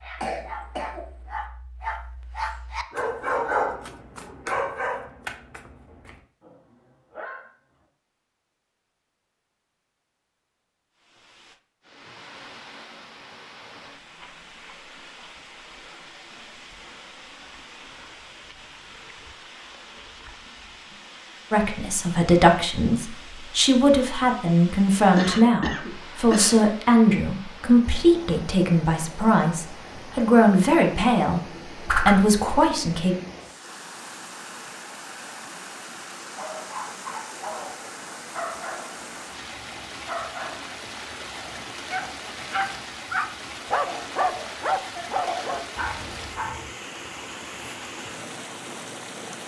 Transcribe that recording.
Correctness of her deductions, she would have had them confirmed now, for Sir Andrew, completely taken by surprise, had grown very pale, and was quite incapable.